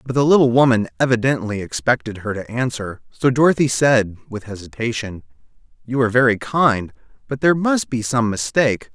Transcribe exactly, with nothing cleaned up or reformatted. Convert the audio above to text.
But the little woman evidently expected her to answer, so Dorothy said, with hesitation, "You are very kind, but there must be some mistake.